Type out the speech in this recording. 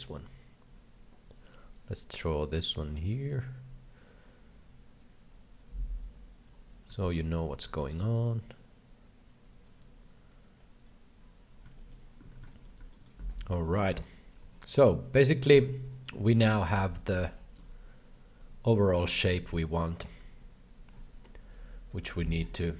one. Let's draw this one here, so you know what's going on. All right, so basically we now have the overall shape we want, which we need to